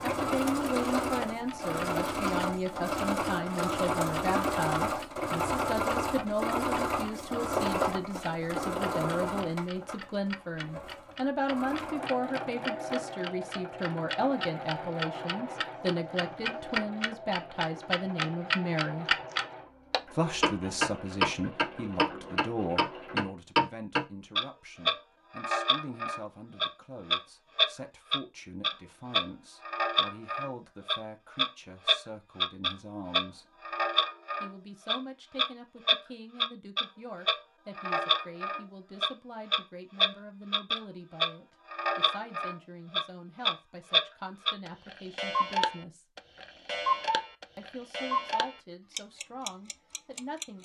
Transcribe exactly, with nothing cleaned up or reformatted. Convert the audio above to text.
hesitatingly waiting for an answer, much beyond the accustomed time when children are baptized, Missus Douglas could no longer refuse to accede to the desires of the venerable inmates of Glenfern, and about a month before her favored sister received her more elegant appellations, the neglected twin was baptized by the name of Mary. Flushed with this supposition, he locked the door in order to prevent interruption, and stealing himself under the clothes, set fortune at defiance, while he held the fair creature circled in his arms. He will be so much taken up with the King and the Duke of York that he is afraid he will disoblige a great number of the nobility by it, besides injuring his own health by such constant application to business. I feel so exalted, so strong, that nothing